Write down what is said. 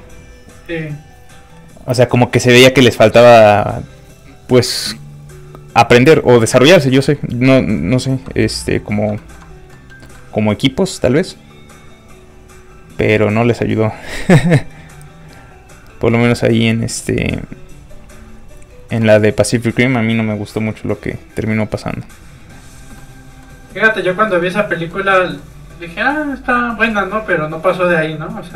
Sí. O sea, como que se veía que les faltaba, pues, aprender o desarrollarse, yo sé, no sé, como equipos, tal vez. Pero no les ayudó. Por lo menos ahí en la de Pacific Rim a mí no me gustó mucho lo que terminó pasando. Fíjate, yo cuando vi esa película dije, está buena, ¿no? Pero no pasó de ahí, ¿no? O sea,